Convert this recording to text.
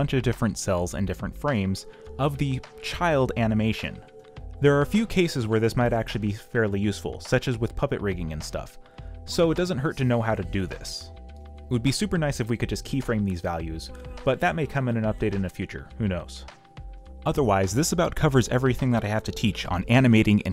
bunch of different cells and different frames of the child animation. There are a few cases where this might actually be fairly useful, such as with puppet rigging and stuff, so it doesn't hurt to know how to do this. It would be super nice if we could just keyframe these values, but that may come in an update in the future, who knows. Otherwise, this about covers everything that I have to teach on animating and